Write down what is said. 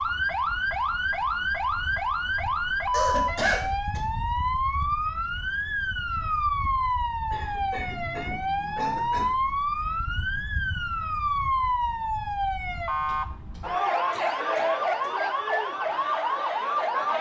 (no speech)